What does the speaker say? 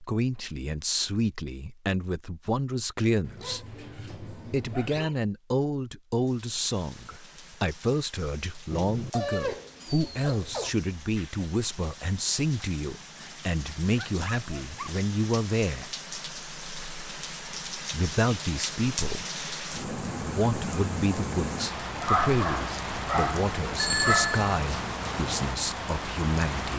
quaintly and sweetly and with wondrous clearness. It began an old, old song I first heard long ago. Who else should it be to whisper and sing to you and make you happy when you are there? Without these people, what would be the woods, the prairies, the waters, the sky, the uselessness of humanity?